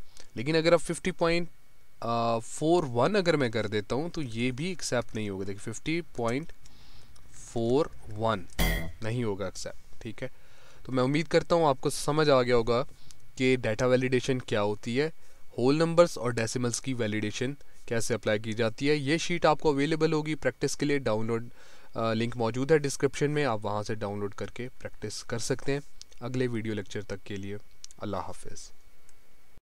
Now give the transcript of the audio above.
लेकिन अगर आप 50.41 अगर मैं कर देता हूँ तो ये भी एक्सेप्ट नहीं होगा। देखिए 50.41 नहीं होगा एक्सेप्ट, ठीक है। तो मैं उम्मीद करता हूँ आपको समझ आ गया होगा कि डाटा वैलिडेशन क्या होती है, होल नंबर्स और डेसिमल्स की वैलिडेशन कैसे अप्लाई की जाती है। ये शीट आपको अवेलेबल होगी प्रैक्टिस के लिए, डाउनलोड लिंक मौजूद है डिस्क्रिप्शन में, आप वहाँ से डाउनलोड करके प्रैक्टिस कर सकते हैं। अगले वीडियो लेक्चर तक के लिए अल्लाह हाफिज़।